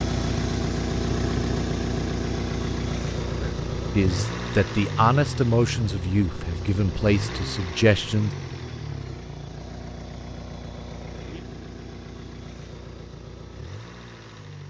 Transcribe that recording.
is that the honest emotions of youth have given place to suggestions